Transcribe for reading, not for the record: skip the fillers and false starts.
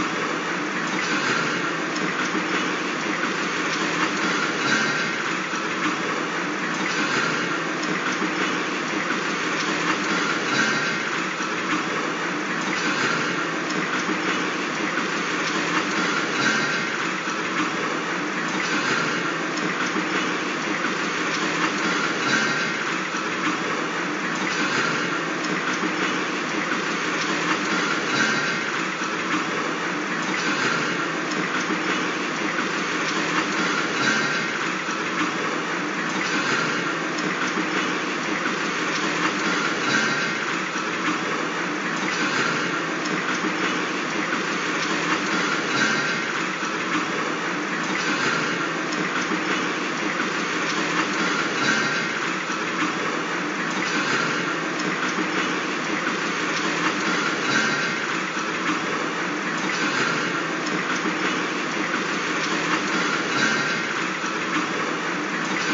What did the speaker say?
(no speech)